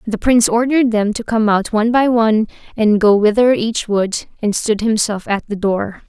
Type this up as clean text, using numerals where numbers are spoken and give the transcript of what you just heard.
The prince ordered them to come out one by one and go whither each would, and stood himself at the door.